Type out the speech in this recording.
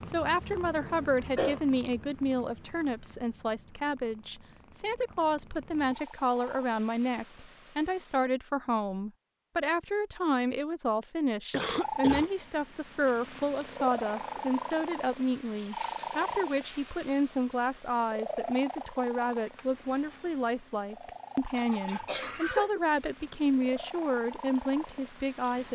So after Mother Hubbard had given me a good meal of turnips and sliced cabbage, Santa Claus put the magic collar around my neck, and I started for home. But after a time it was all finished, and then he stuffed the fur full of sawdust and sewed it up neatly, after which he put in some glass eyes that made the toy rabbit look wonderfully lifelike, companion, until the rabbit became reassured and blinked his big eyes